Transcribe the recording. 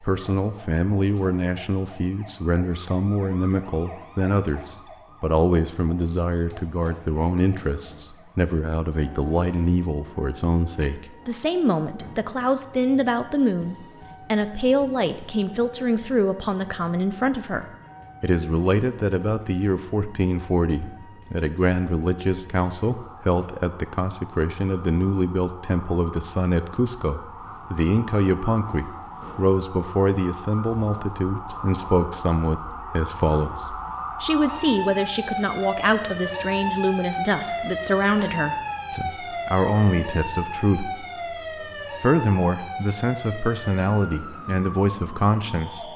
Personal, family, or national feuds render some more inimical than others, but always from a desire to guard their own interests, never out of a delight in evil for its own sake. The same moment, the clouds thinned about the moon, and a pale light came filtering through upon the common in front of her. It is related that about the year 1440, at a grand religious council held at the consecration of the newly built Temple of the Sun at Cusco, the Inca Yupanqui rose before the assembled multitude and spoke somewhat as follows. She would see whether she could not walk out of the strange luminous dusk that surrounded her. Our only test of truth. Furthermore, the sense of personality and the voice of conscience